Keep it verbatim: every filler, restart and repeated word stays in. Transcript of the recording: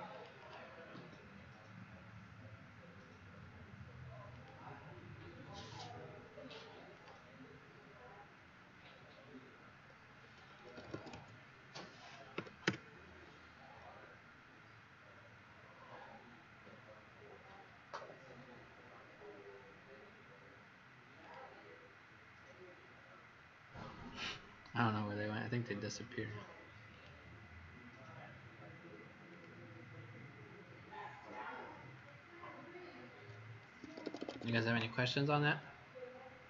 I don't know where they went. I think they disappeared. You guys have any questions on that?